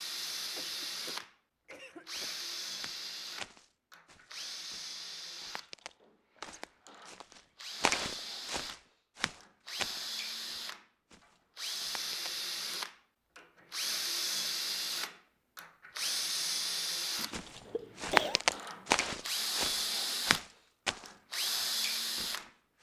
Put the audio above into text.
(no speech)